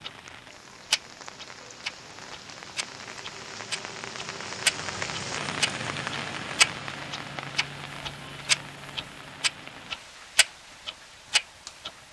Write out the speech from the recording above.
(no speech)